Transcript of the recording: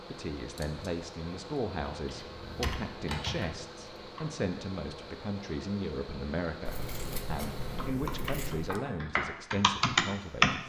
The tea is then placed in the storehouses, or packed in chests, and sent to most of the countries in Europe and America, and in which countries alone it is extensively cultivated.